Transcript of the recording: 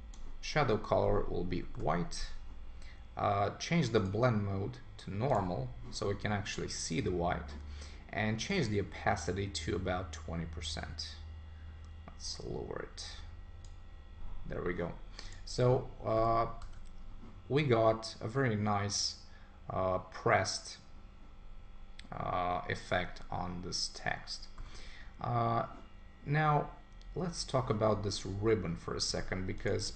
shadow color will be white. Change the blend mode to normal so we can actually see the white, and change the opacity to about 20%. Let's lower it. There we go. So we got a very nice pressed effect on this text. Now let's talk about this ribbon for a second, because